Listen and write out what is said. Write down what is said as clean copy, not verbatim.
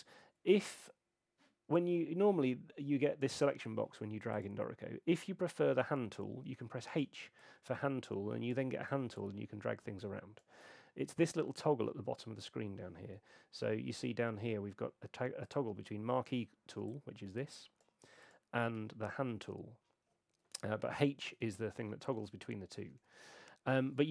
When normally you get this selection box when you drag in Dorico. If you prefer the hand tool, you can press H for hand tool, and you then get a hand tool and you can drag things around. It's this little toggle at the bottom of the screen down here. So you see down here we've got a toggle between marquee tool, which is this, and the hand tool. But H is the thing that toggles between the two. But